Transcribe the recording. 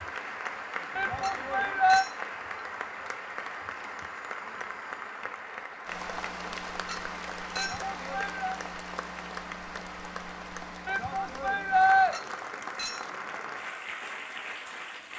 (no speech)